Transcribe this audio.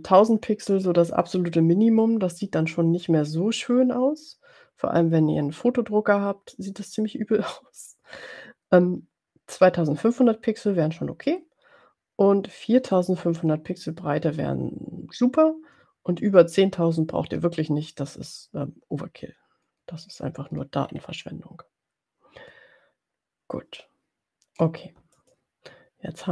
1000 Pixel so das absolute Minimum. Das sieht dann schon nicht mehr so schön aus. Vor allem, wenn ihr 'n Fotodrucker habt, sieht das ziemlich übel aus. 2500 Pixel wären schon okay und 4500 Pixel Breite wären super und über 10.000 braucht ihr wirklich nicht. Das ist, Overkill. Das ist einfach nur Datenverschwendung. Gut. Okay. Jetzt